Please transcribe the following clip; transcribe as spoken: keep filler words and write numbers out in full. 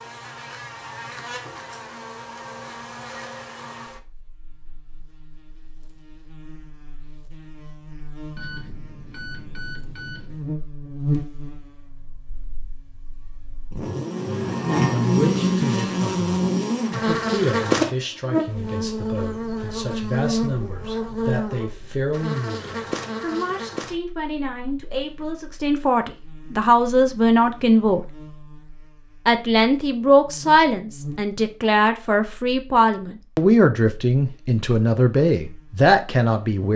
And which do you prefer? The trio of fish striking against the boat in such vast numbers that they fairly moved it. From March sixteen twenty-nine to April sixteen forty, the Houses were not convoked. At length he broke silence and declared for a free parliament. We are drifting into another bay. That cannot be